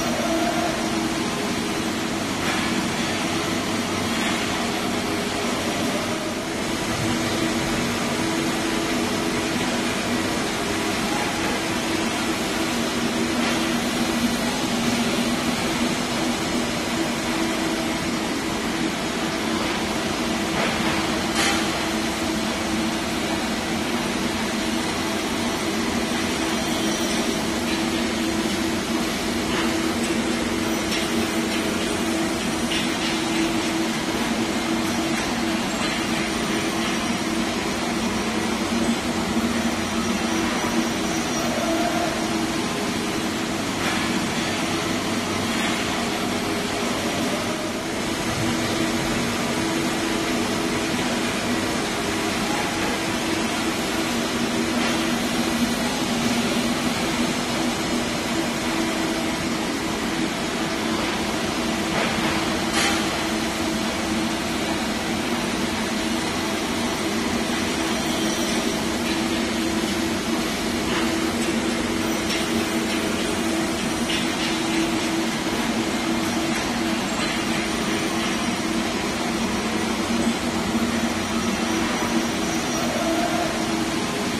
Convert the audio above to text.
(no speech)